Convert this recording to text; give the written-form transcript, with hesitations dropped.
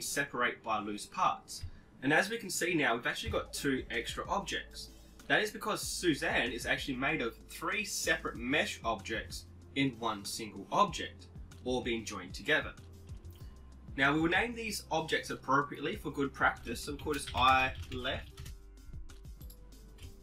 separate by loose parts. And as we can see now, we've actually got 2 extra objects. That is because Suzanne is actually made of 3 separate mesh objects in one single object, all being joined together. Now we will name these objects appropriately for good practice, so we'll call this I left,